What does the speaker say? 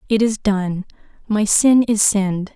It is done. My sin is sinned.